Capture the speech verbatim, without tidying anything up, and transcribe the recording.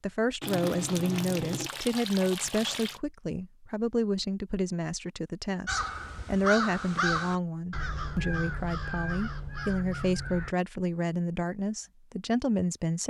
The first row, as Living noticed, Tit had mowed specially quickly, probably wishing to put his master to the test. And the row happened to be a long one. Joey, cried Polly, feeling her face grow dreadfully red in the darkness. The gentleman's been so